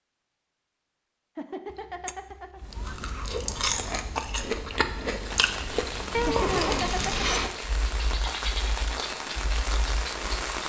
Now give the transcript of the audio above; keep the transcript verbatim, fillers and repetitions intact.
(no speech)